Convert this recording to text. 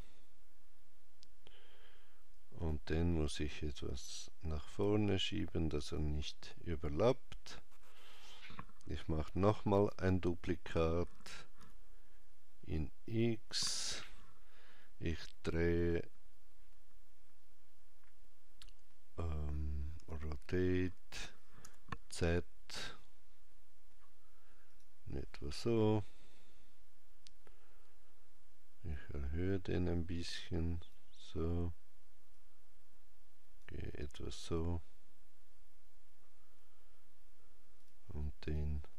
Und den muss ich etwas nach vorne schieben, dass er nicht überlappt. Ich mache nochmal ein Duplikat in X. Ich drehe Rotate Z etwa so. Ich erhöhe den ein bisschen, so, gehe etwas so und den